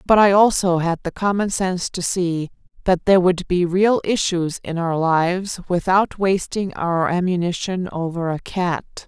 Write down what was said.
But I also had the common sense to see that there would be real issues in our lives without wasting our ammunition over a cat.